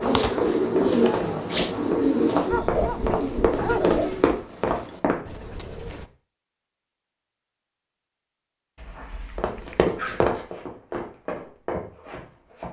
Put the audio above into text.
(no speech)